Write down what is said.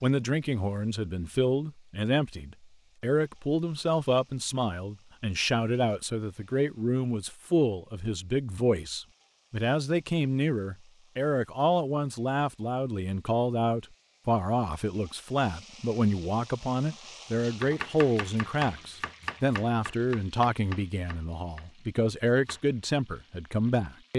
When the drinking horns had been filled and emptied, Eric pulled himself up and smiled and shouted out so that the great room was full of his big voice. But as they came nearer, Eric all at once laughed loudly and called out, "Far off it looks flat, but when you walk upon it, there are great holes and cracks." Then laughter and talking began in the hall, because Eric's good temper had come back.